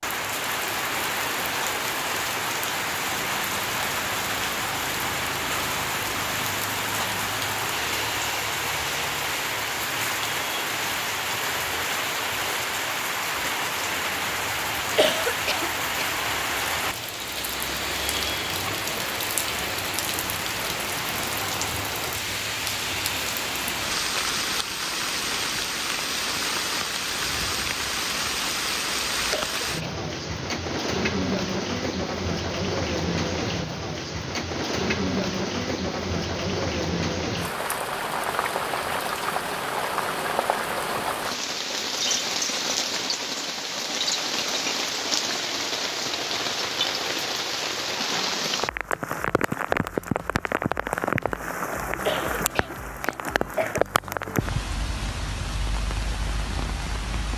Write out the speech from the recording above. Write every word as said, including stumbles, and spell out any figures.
(no speech)